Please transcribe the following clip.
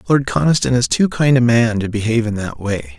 Lord Coniston is too kind a man to behave in that way.